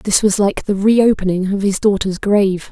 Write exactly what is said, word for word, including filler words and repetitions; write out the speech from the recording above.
This was like the reopening of his daughter's grave.